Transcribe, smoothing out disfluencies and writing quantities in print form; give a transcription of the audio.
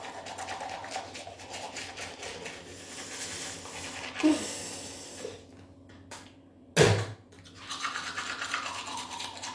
(no speech)